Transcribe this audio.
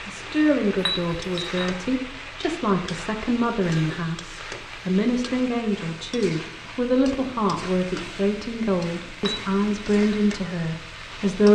A sterling good daughter was Bertie, just like a second mother in the house. A ministering angel, too, with a little heart worth its weight in gold. His eyes burned into her, as though